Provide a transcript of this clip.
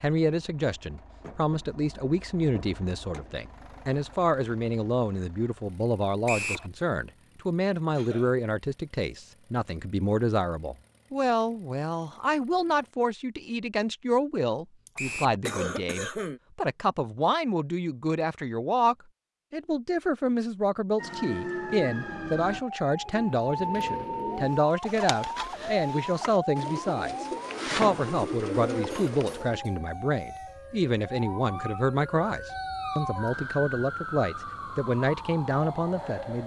Henrietta's suggestion promised at least a week's immunity from this sort of thing, and as far as remaining alone in the beautiful Bolivar Lodge was concerned, to a man of my literary and artistic tastes, nothing could be more desirable. "Well, well, I will not force you to eat against your will," replied the good dame, "but a cup of wine will do you good after your walk." "It will differ from Mrs. Rockerbilt's tea in that I shall charge $10 admission, $10 to get out, and we shall sell things besides." The call for help would have brought at least 2 bullets crashing into my brain, even if any one could have heard my cries. Of multicolored electric lights that when night came down upon the fete made